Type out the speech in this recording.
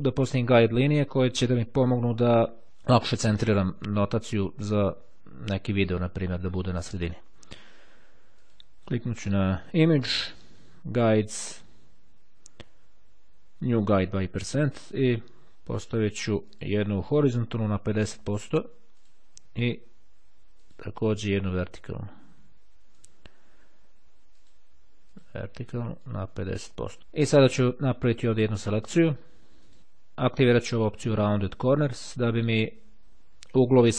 da postavim guide linije koje će da mi pomognu da lakše centriram notaciju za neki video, na primjer, da bude na sredini. Kliknut ću na Image, Guides, New Guide by % i postavit ću jednu horizontalnu na 50% i također jednu vertikalnu. Na 50%. I sada ću napraviti ovdje jednu selekciju. Aktivirat ću ovu opciju Rounded Corners da bi mi uglovi